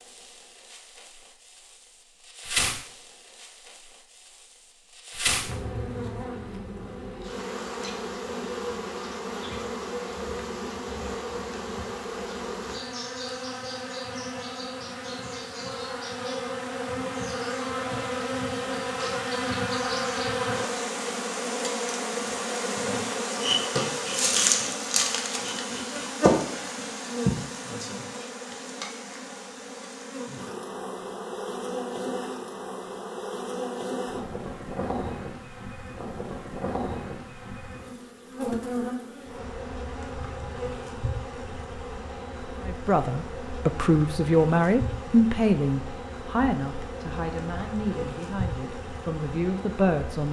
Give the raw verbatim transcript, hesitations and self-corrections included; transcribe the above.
Brother approves of your marriage. Impaling, high enough to hide a man kneeling behind it from the view of the birds on